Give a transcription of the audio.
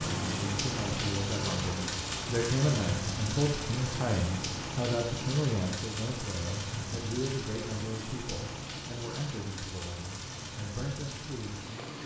They came at night and told King Priam how that the king of lands was once there, had ruled a great number of people, and were entered into the land, and burnt them food.